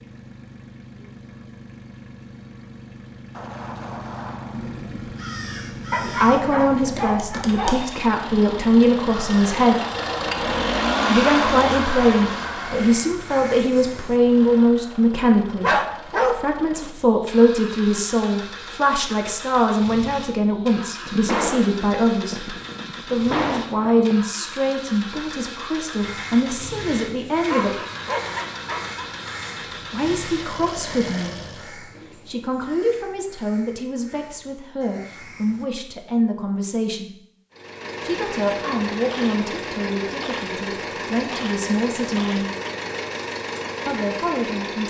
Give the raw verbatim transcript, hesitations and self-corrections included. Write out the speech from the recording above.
The icon on his breast and the peaked cap with the octangular cross on his head. He began quietly praying, but he soon felt that he was praying almost mechanically. Fragments of thought floated through his soul, flashed like stars and went out again at once to be succeeded by others. The room was wide and straight and bright as crystal, and the sun is at the end of it. Why is he cross with me? She concluded from his tone that he was vexed with her and wished to end the conversation. She got up and, walking on tiptoe with difficulty, went to the small sitting room. Mother followed her and